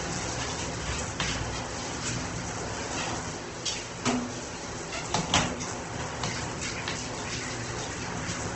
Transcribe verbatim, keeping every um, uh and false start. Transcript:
(no speech)